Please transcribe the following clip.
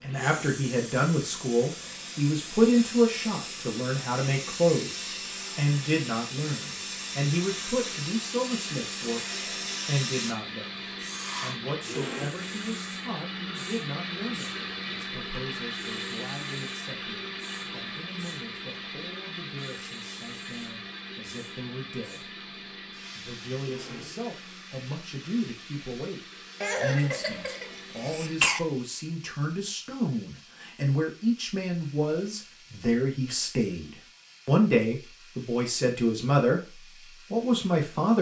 and after he had done with school, he was put into a shop to learn how to make clothes, and did not learn. And he was put to do silversmith's work, and did not learn. And whatsoever he was taught, he did not learn it. These proposals were gladly accepted, and in a moment the whole of the garrison sank down as if they were dead. Virgilius himself had much ado to keep awake. In an instant all his foes seemed turned to stone, and where each man was, there he stayed. One day the boy said to his mother, "What was my father